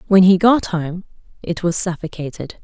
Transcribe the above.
When he got home, it was suffocated.